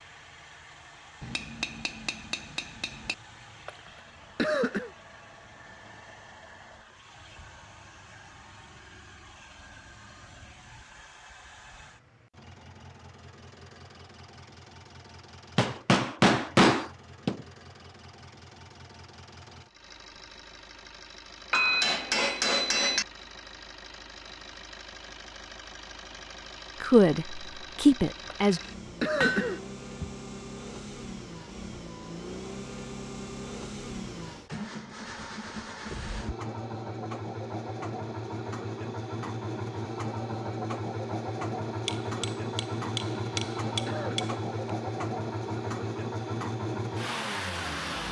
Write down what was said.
Could keep it as